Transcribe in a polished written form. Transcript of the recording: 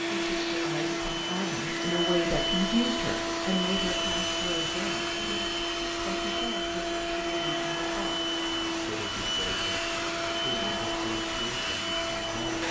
digitalized finance in a way that confused her and made her cast her aside. But she felt her sexuality never stopped. So did you say that the legal playing field had become harder?